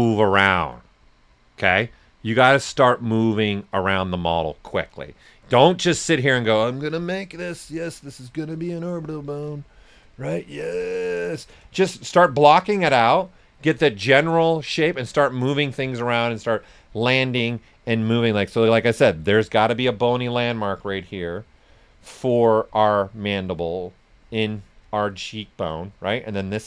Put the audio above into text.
move around. Okay? You got to start moving around the model quickly. Don't just sit here and go, I'm going to make this. Yes, this is going to be an orbital bone. Right? Yes. Just start blocking it out. Get the general shape and start moving things around and start landing and moving. So like I said, there's got to be a bony landmark right here for our mandible in our cheekbone, right? And then this